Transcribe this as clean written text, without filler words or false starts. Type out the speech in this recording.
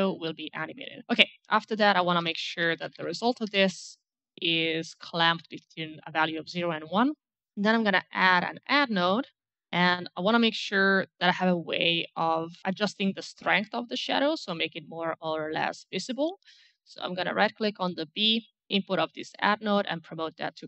will be animated. Okay, after that, I want to make sure that the result of this is clamped between a value of 0 and 1. And then I'm going to add an add node. And I want to make sure that I have a way of adjusting the strength of the shadow, so make it more or less visible. So I'm going to right click on the B input of this add node and promote that to